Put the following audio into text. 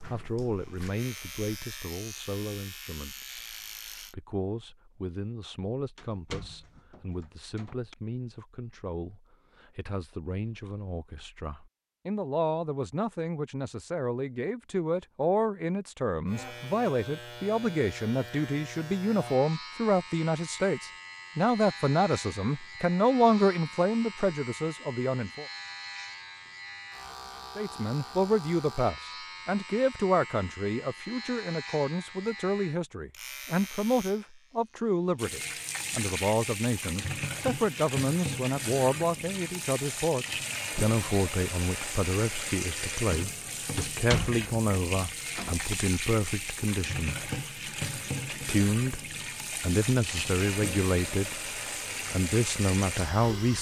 After all, it remains the greatest of all solar instruments, because within the smallest compass and with the simplest means of control, it has the range of an orchestra. In the law, there was nothing which necessarily gave to it, or in its terms, violated the obligation that duties should be uniform throughout the United States. Now that fanaticism can no longer inflame the prejudices of the uninformed, statesmen will review the past and give to our country a future in accordance with its early history and promotive of true liberty. Under the laws of nations, separate governments, when at war, blockade each other's ports. The pianoforte on which Paderewski is to play is carefully gone over and put in perfect condition, tuned and if necessary regulated, and this no matter how recent